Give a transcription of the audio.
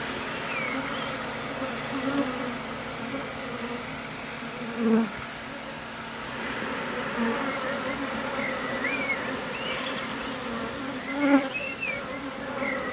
(no speech)